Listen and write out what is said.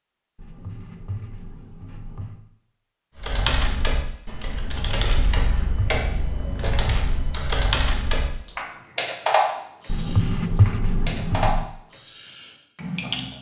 (no speech)